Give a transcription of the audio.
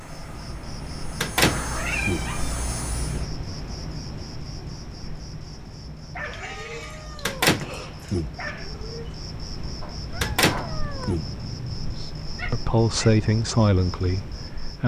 Pulsating silently